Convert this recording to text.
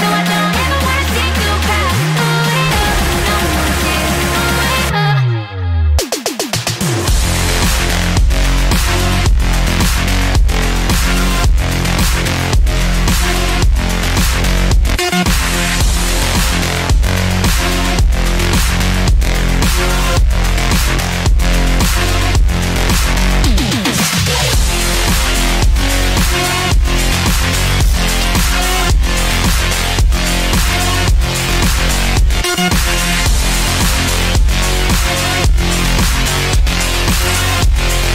(no speech)